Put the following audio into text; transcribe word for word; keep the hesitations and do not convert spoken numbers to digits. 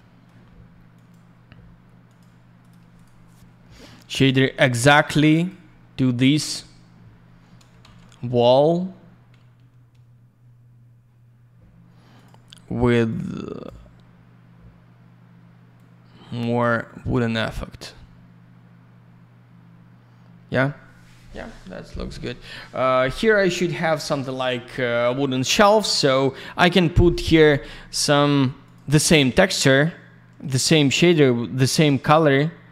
shader exactly to this wall with more wooden effect. Yeah, yeah, that looks good. Uh, here I should have something like uh, wooden shelves, so I can put here some the same texture, the same shader, the same color,